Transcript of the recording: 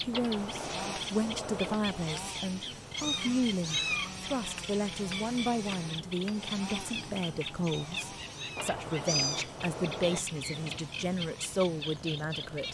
She rose, went to the fireplace, and, half kneeling, thrust the letters one by one into the incandescent bed of coals. Such revenge as the baseness of his degenerate soul would deem adequate.